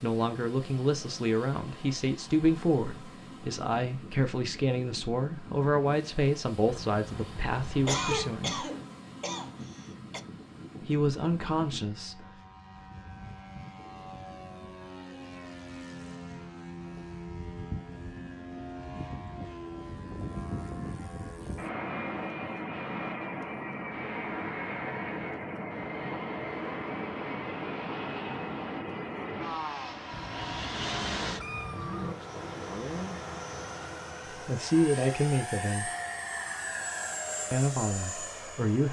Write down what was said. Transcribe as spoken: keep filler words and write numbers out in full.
No longer looking listlessly around, he sat stooping forward, his eye carefully scanning the sward over a wide space on both sides of the path he was pursuing. He was unconscious. Let's see what I can make of him. Man of honor, or you